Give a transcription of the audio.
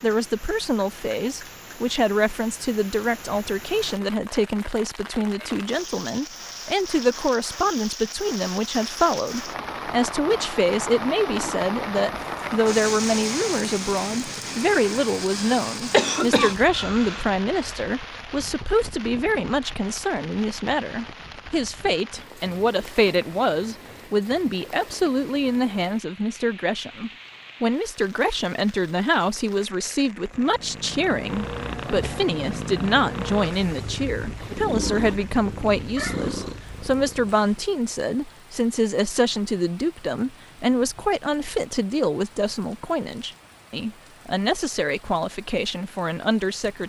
There was the personal phase, which had reference to the direct altercation that had taken place between the two gentlemen, and to the correspondence between them which had followed, as to which phase it may be said that, though there were many rumors abroad, very little was known. Mr. Gresham, the Prime Minister, was supposed to be very much concerned in this matter. His fate, and what a fate it was, would then be absolutely in the hands of Mr. Gresham. When Mr. Gresham entered the house, he was received with much cheering, but Phineas did not join in the cheer. Palliser had become quite useless, so Mr. Bonteen said, since his accession to the dukedom, and was quite unfit to deal with decimal coinage. A necessary qualification for an Under-Secretary